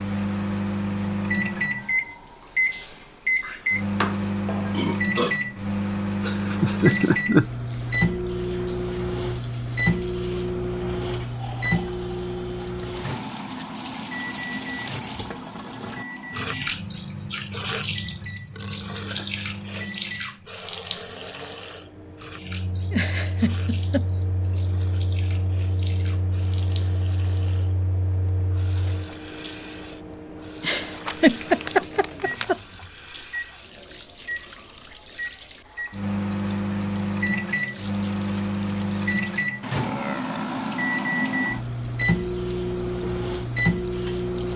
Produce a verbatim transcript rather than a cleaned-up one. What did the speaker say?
(no speech)